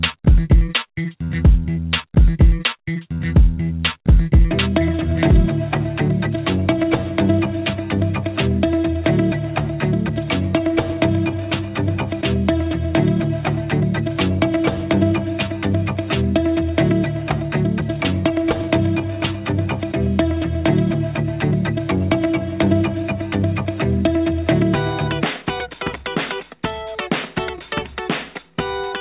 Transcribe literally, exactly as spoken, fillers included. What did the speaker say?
(no speech)